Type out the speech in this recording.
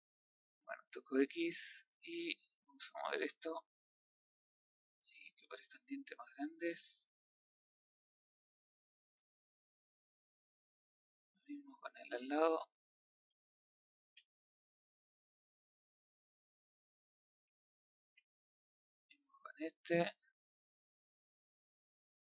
Bueno, toco X y vamos a mover esto y que parezcan dientes más grandes. Lo mismo con el al lado. Lo mismo con este.